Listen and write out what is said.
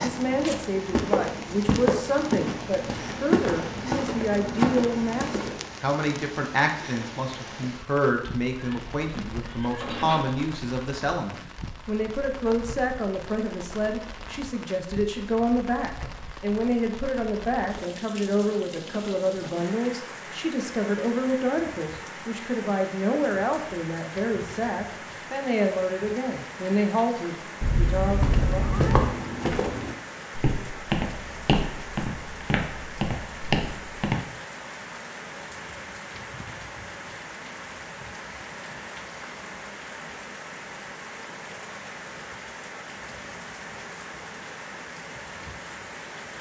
This man had saved his life, which was something, but further, he was the ideal master. How many different accidents must have concurred to make him acquainted with the most common uses of this element? When they put a clothes sack on the front of the sled, she suggested it should go on the back. And when they had put it on the back and covered it over with a couple of other bundles, she discovered overlooked articles, which could abide nowhere else than that very sack, and they unloaded again. When they halted, the dogs walked.